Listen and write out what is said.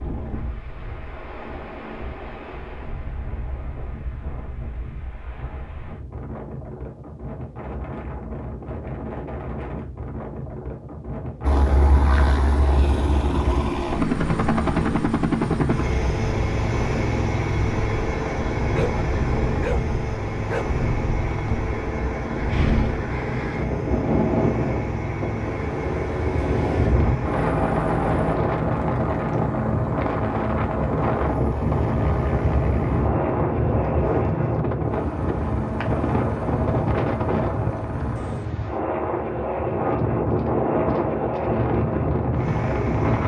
(no speech)